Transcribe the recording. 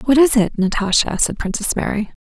"What is it, Natasha?" said Princess Mary.